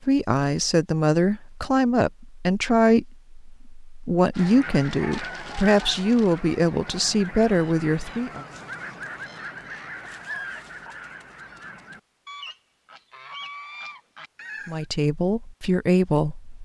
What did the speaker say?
"Three Eyes," said the mother, "climb up and try what you can do. Perhaps you will be able to see better with your 3 eyes." "My table, if you're able."